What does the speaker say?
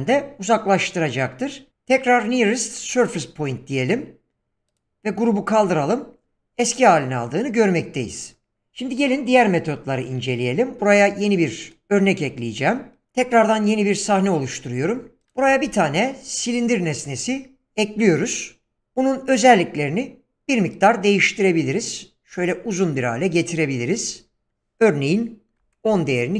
de uzaklaştıracaktır. Tekrar nearest surface point diyelim ve grubu kaldıralım. Eski halini aldığını görmekteyiz. Şimdi gelin diğer metotları inceleyelim. Buraya yeni bir örnek ekleyeceğim. Tekrardan yeni bir sahne oluşturuyorum. Buraya bir tane silindir nesnesi ekliyoruz. Bunun özelliklerini bir miktar değiştirebiliriz. Şöyle uzun bir hale getirebiliriz. Örneğin 10 değerini